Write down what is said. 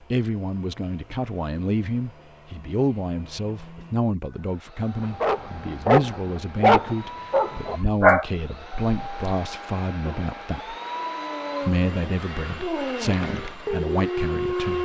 everyone was going to cut away and leave him. He'd be all by himself, with no one but the dog for company. He'd be as miserable as a bandicoot, but no one cared a blank brass farden about that mare they'd ever bred, sound, and a weight carrier too.